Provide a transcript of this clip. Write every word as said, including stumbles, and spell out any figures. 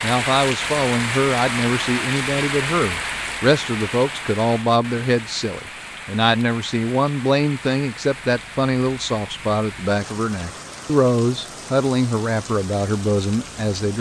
Now, if I was following her, I'd never see anybody but her. Rest of the folks could all bob their heads silly, and I'd never see one blamed thing except that funny little soft spot at the back of her neck. Rose, huddling her wrapper about her bosom as they